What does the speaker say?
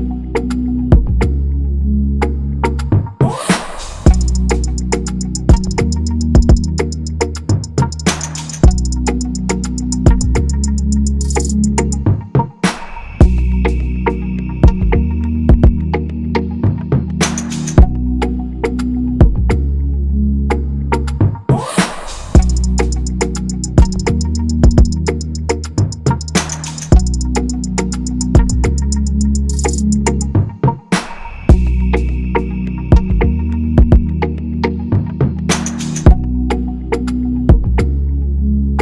(no speech)